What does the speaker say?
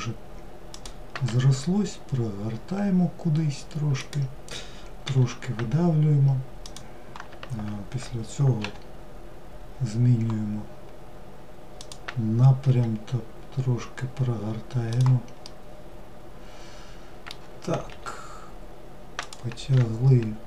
зрослось, провертаємо кудись трошки видавлюємо. Після цього змінюємо напрям та трошки прогортаємо. Так, потягли